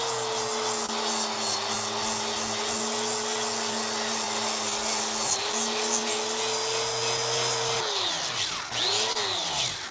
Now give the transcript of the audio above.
(no speech)